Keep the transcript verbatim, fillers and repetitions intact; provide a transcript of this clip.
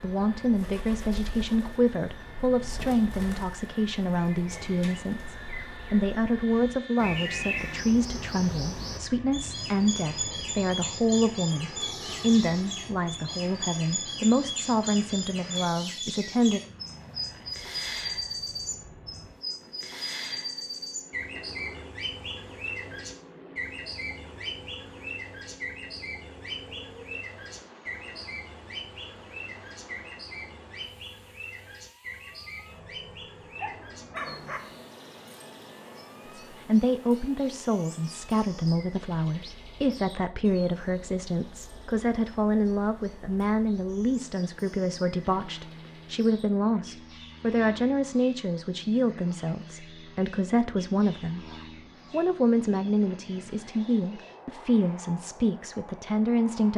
The wanton and vigorous vegetation quivered, full of strength and intoxication around these two innocents, and they uttered words of love which set the trees to tremble. Sweetness and death, they are the whole of woman. In them lies the whole of heaven. The most sovereign symptom of love is attended and they opened their souls and scattered them over the flowers. If at that period of her existence Cosette had fallen in love with a man in the least unscrupulous or debauched, she would have been lost, for there are generous natures which yield themselves, and Cosette was one of them. One of woman's magnanimities is to yield. It feels and speaks with the tender instinct